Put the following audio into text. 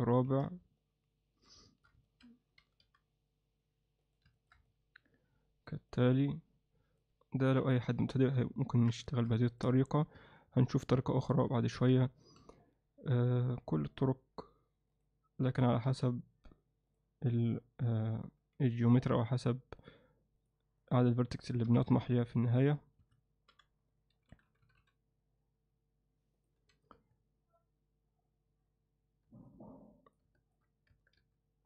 ربع كالتالي. ده لو اي حد مبتدئ ممكن نشتغل بهذه الطريقة. هنشوف طريقة اخرى بعد شوية. كل الطرق لكن على حسب الجيومتري او حسب عدد الفيرتكس اللي بنطمح ليها في النهاية.